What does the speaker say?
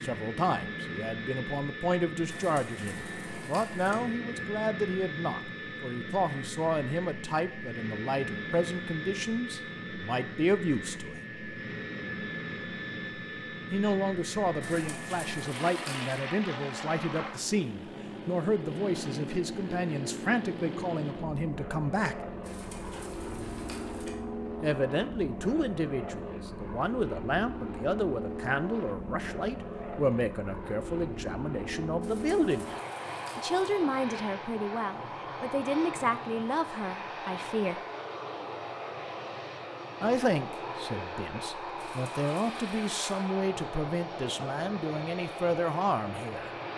Several times he had been upon the point of discharging him, but now he was glad that he had not, for he thought he saw in him a type that in the light of present conditions might be of use to him. He no longer saw the brilliant flashes of lightning that at intervals lighted up the scene, nor heard the voices of his companions frantically calling upon him to come back. Evidently, two individuals, the one with a lamp and the other with a candle or rushlight, were making a careful examination of the building. The children minded her pretty well, but they didn't exactly love her, I fear. I think, said Bince, that there ought to be some way to prevent this man doing any further harm here.